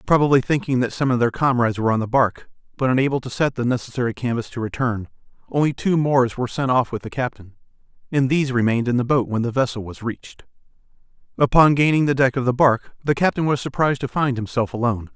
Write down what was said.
probably thinking that some of their comrades were on the bark, but unable to set the necessary canvas to return. Only 2 Moors were sent off with the captain, and these remained in the boat when the vessel was reached. Upon gaining the deck of the bark, the captain was surprised to find himself alone.